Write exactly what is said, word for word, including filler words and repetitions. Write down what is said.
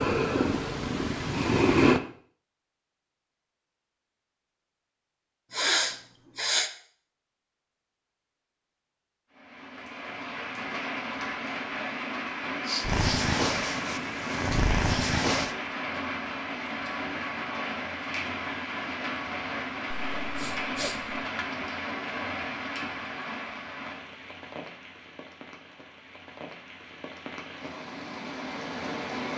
(no speech)